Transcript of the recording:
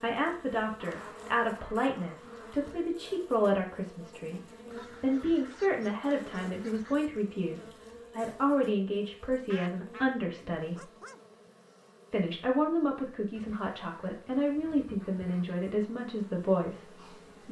I asked the doctor, out of politeness, to play the chief role at our Christmas tree. Then, being certain ahead of time that he was going to refuse, I had already engaged Percy as an understudy. Finished, I warmed them up with cookies and hot chocolate, and I really think the men enjoyed it as much as the boys.